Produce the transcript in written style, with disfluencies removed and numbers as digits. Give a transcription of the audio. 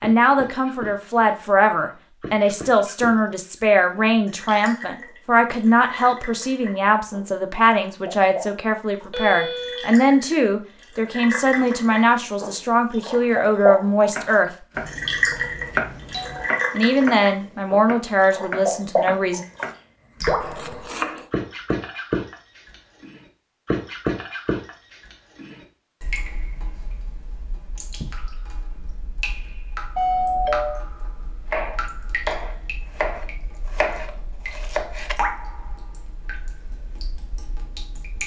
And now the Comforter fled forever, and a still sterner despair reigned triumphant, for I could not help perceiving the absence of the paddings which I had so carefully prepared. And then, too, there came suddenly to my nostrils the strong, peculiar odor of moist earth. And even then, my mortal terrors would listen to no reason.